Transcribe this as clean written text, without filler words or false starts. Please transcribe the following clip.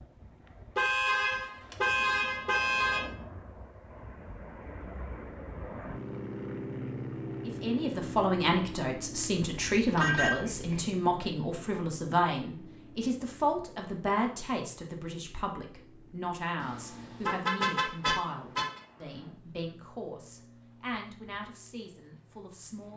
If any of the following anecdotes seem to treat of umbrellas in too mocking or frivolous a vein, it is the fault of the bad taste of the British public, not ours, who have merely compiled being coarse, and when out of season, full of small